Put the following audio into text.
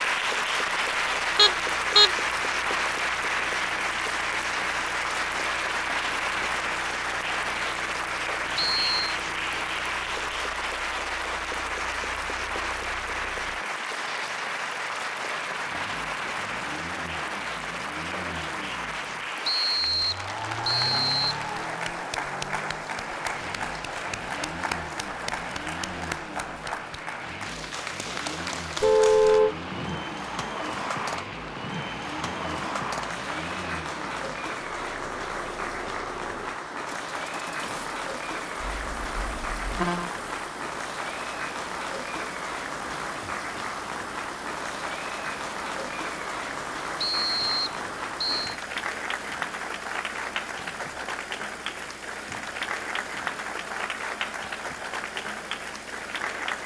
(no speech)